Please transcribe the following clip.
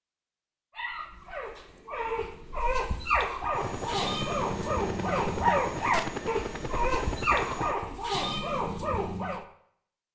(no speech)